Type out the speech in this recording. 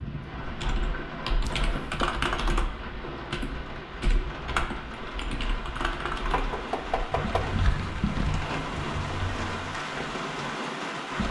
(no speech)